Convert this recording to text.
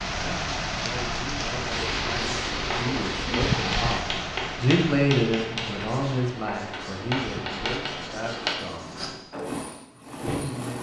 Duke made it, but on his back, for he was